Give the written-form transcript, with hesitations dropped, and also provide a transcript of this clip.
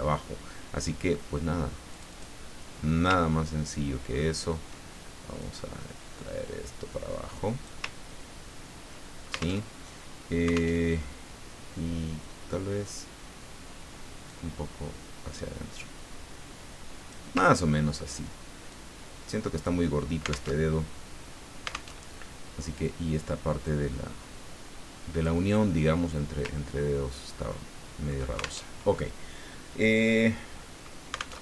abajo. Así que pues nada más sencillo que eso. Vamos a traer esto para abajo, ¿sí? Y tal vez un poco hacia adentro, más o menos así. Siento que está muy gordito este dedo, así que, y esta parte de la unión, digamos, entre dedos está medio rarosa. Ok,